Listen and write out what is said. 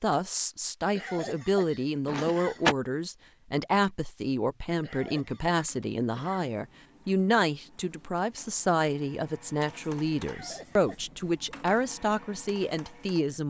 thus stifles ability in the lower orders, and apathy or pampered incapacity in the higher, unite to deprive society of its natural leaders. Approach to which aristocracy and theism